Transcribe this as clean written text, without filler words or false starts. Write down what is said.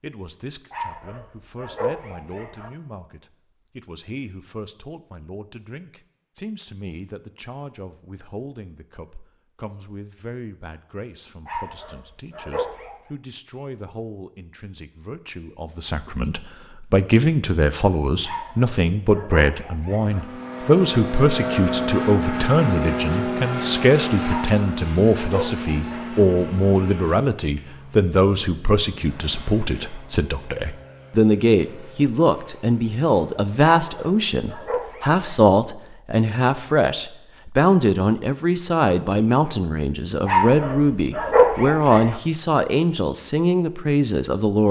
It was this chaplain who first led my lord to Newmarket. It was he who first taught my lord to drink. Seems to me that the charge of withholding the cup comes with very bad grace from Protestant teachers who destroy the whole intrinsic virtue of the sacrament by giving to their followers nothing but bread and wine. Those who persecute to overturn religion can scarcely pretend to more philosophy or more liberality than those who persecute to support it, said Dr. Eck. Then the gate, he looked and beheld a vast ocean, half salt and half fresh, bounded on every side by mountain ranges of red ruby, whereon he saw angels singing the praises of the Lord.